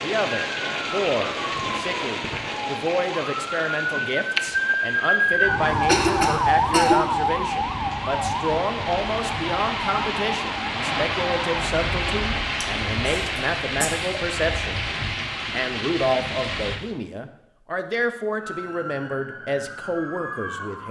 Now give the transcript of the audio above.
The other, 4, sickly, devoid of experimental gifts, and unfitted by nature for accurate observation, but strong almost beyond competition in speculative subtlety and innate mathematical perception, and Rudolph of Bohemia are therefore to be remembered as co-workers with him.